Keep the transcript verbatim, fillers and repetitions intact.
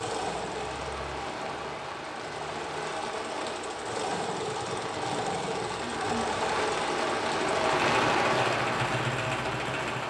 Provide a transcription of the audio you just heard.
(no speech)